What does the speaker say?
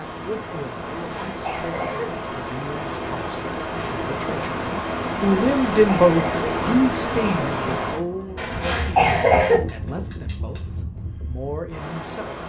who lived in both unstained with old and left them both more in himself